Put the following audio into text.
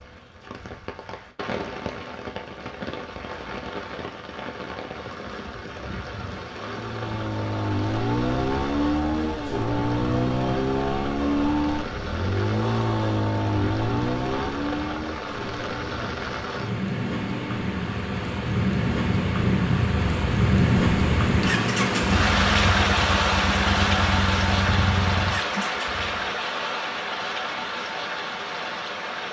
(no speech)